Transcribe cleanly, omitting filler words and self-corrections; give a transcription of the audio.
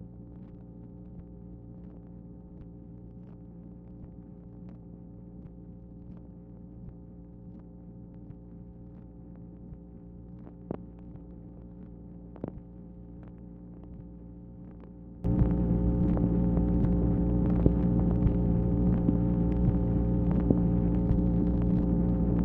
(no speech)